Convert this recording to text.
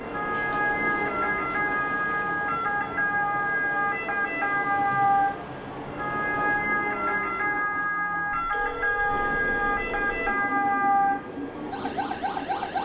(no speech)